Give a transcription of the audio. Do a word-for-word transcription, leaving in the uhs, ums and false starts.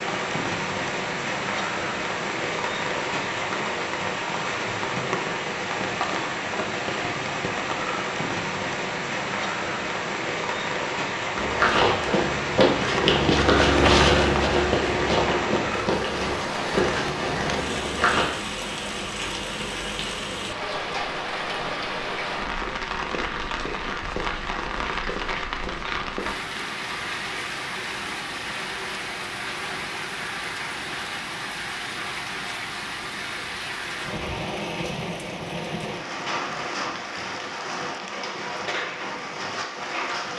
(no speech)